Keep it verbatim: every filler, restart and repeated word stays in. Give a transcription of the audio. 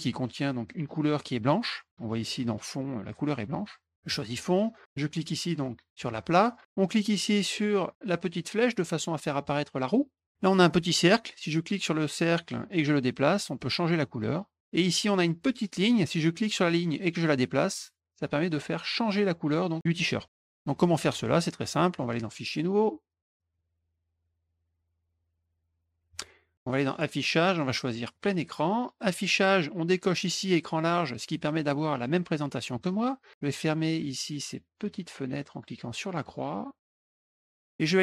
qui contient donc une couleur qui est blanche. On voit ici dans fond, la couleur est blanche. Je choisis fond, je clique ici donc sur l'aplat. On clique ici sur la petite flèche de façon à faire apparaître la roue. Là, on a un petit cercle. Si je clique sur le cercle et que je le déplace, on peut changer la couleur. Et ici, on a une petite ligne. Si je clique sur la ligne et que je la déplace, ça permet de faire changer la couleur donc, du t-shirt. Donc, comment faire cela? C'est très simple. On va aller dans Fichier nouveau. On va aller dans Affichage. On va choisir Plein écran. Affichage, on décoche ici Écran large, ce qui permet d'avoir la même présentation que moi. Je vais fermer ici ces petites fenêtres en cliquant sur la croix. Et je vais